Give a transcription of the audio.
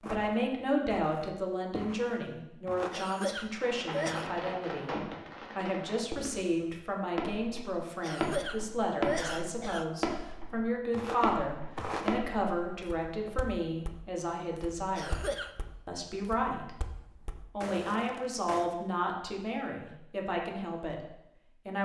But I make no doubt of the London journey, nor of John's contrition and fidelity. I have just received from my Gainsborough friend this letter, as I suppose, from your good father, in a cover directed for me, as I had desired. Must be right. Only I am resolved not to marry, if I can help it.